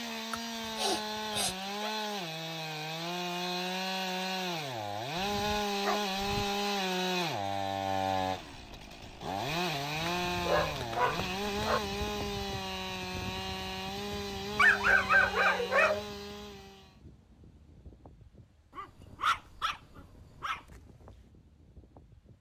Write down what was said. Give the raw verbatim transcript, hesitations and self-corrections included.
(no speech)